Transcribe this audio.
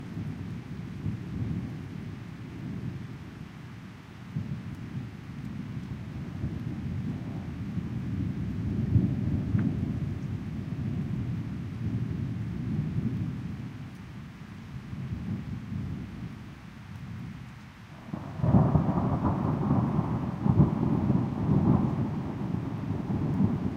(no speech)